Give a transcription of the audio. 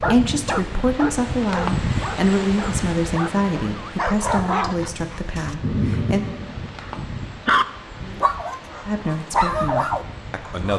Anxious to report himself aloud and relieve his mother's anxiety, he pressed on until he struck the path, and Abner had spoken of.